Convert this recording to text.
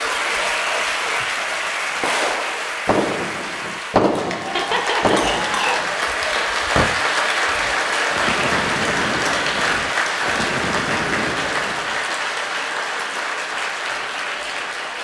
(no speech)